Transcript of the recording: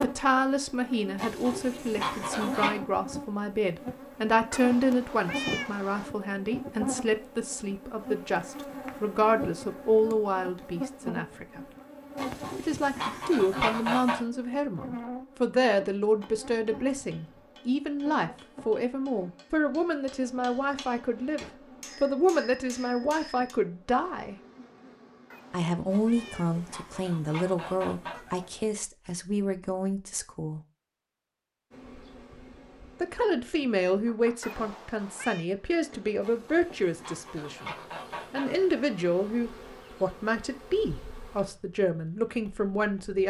The tireless Mahina had also collected some dry grass for my bed, and I turned in at once with my rifle handy and slept the sleep of the just, regardless of all the wild beasts in Africa. It is like the dew upon the mountains of Hermon, for there the Lord bestowed a blessing, even life for evermore. For a woman that is my wife I could live, for the woman that is my wife I could die. I have only come to claim the little girl I kissed as we were going to school. The coloured female who waits upon Kansani appears to be of a virtuous disposition. An individual who... What might it be? Asked the German, looking from one to the other.